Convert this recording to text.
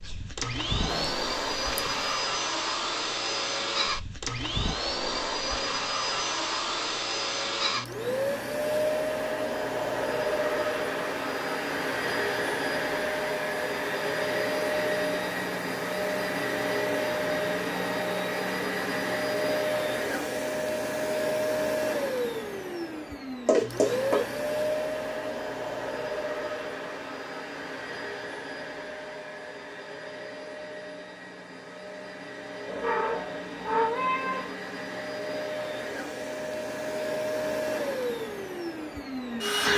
(no speech)